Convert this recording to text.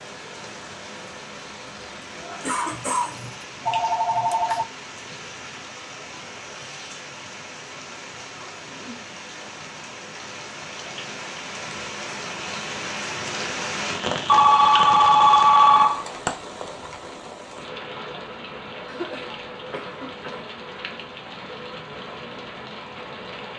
(no speech)